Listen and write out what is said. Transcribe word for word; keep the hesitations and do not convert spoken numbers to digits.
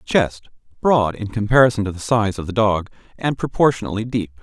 Chest: broad in comparison to the size of the dog and proportionately deep.